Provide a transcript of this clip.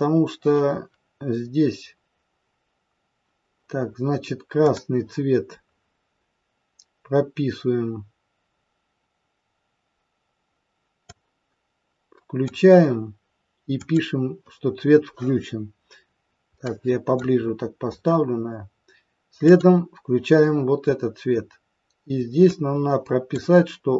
потому что здесь, так, значит, красный цвет прописываем, включаем и пишем, что цвет включен. Так, я поближе так поставлю. Следом включаем вот этот цвет. И здесь нам надо прописать, что